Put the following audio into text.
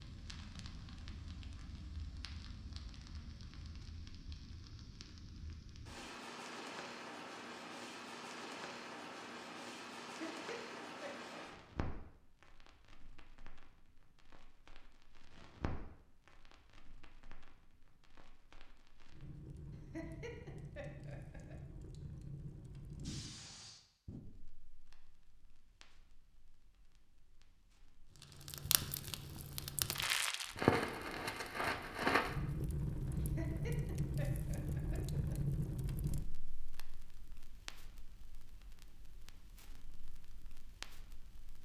(no speech)